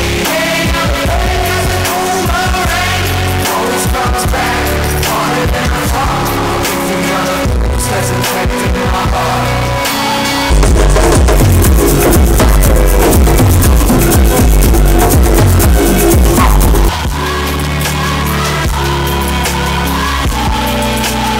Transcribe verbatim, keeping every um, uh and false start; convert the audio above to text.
(no speech)